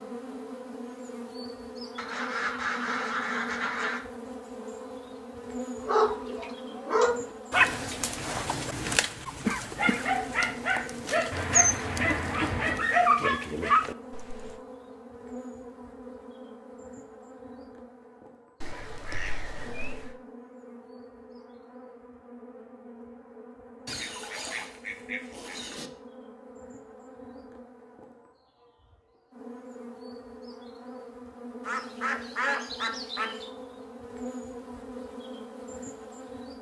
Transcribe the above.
(no speech)